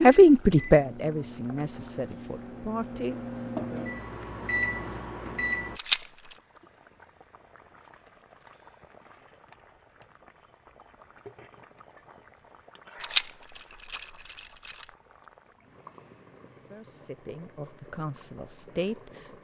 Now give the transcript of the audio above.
Having prepared everything necessary for the party, first sitting of the Council of State